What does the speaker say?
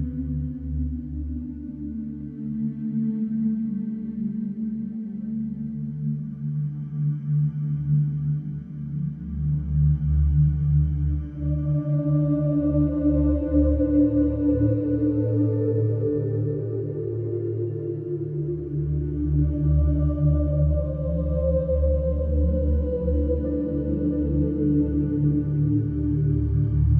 (no speech)